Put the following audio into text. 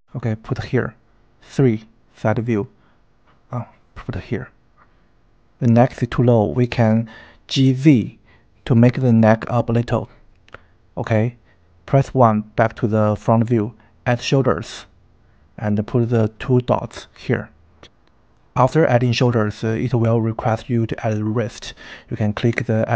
Okay, put here. 3, side view. Put here. The neck is too low. We can GZ to make the neck up a little. Okay, press 1 back to the front view. Add shoulders and put the 2 dots here. After adding shoulders, it will request you to add the wrist. You can click the